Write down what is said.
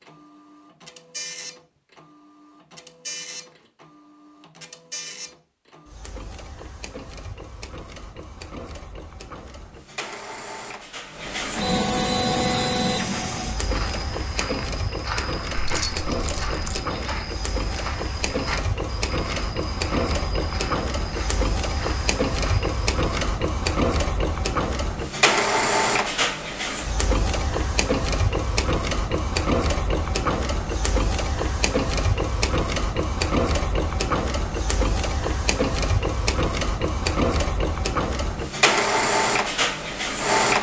(no speech)